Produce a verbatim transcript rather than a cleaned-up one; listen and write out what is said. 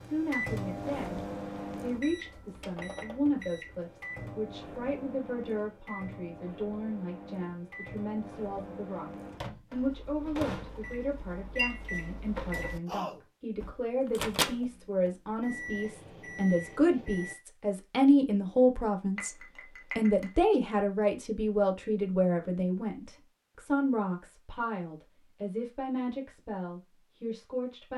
Soon after midday, they reached the summit of one of those cliffs, which, bright with the verdure of palm trees, adorn like gems the tremendous walls of the rock, and which overlooked the greater part of Gascony and part of Languedoc. He declared that his beasts were as honest beasts and as good beasts as any in the whole province, and that they had a right to be well treated wherever they went. Rocks on rocks, piled, as if by magic spell, here scorched by